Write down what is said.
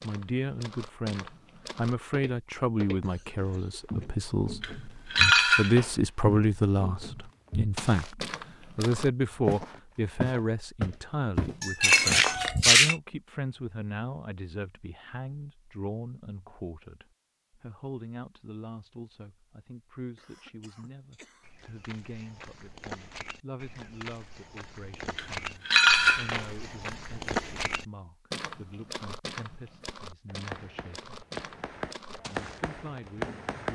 My dear and good friend, I'm afraid I trouble you with my querulous epistles, but this is probably the last. In fact, as I said before, the affair rests entirely with herself. If I do not keep friends with her now, I deserve to be hanged, drawn, and quartered. Her holding out to the last also, I think, proves that she was never to have been gained but with honour. Love is not love, but alteration of time. Oh no, it is an ever-fixed mark that looks on tempests and is never shaken. And it's complied with.